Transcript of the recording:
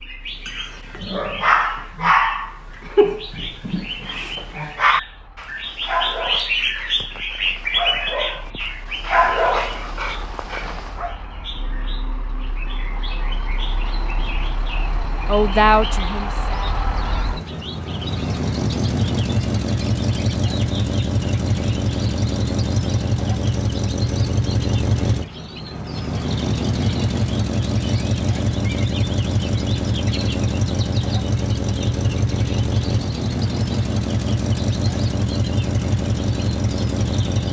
O thou to whom sad